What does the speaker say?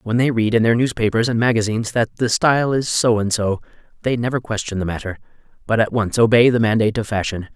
When they read in their newspapers and magazines that the style is so-and-so, they never question the matter, but at once obey the mandate of fashion.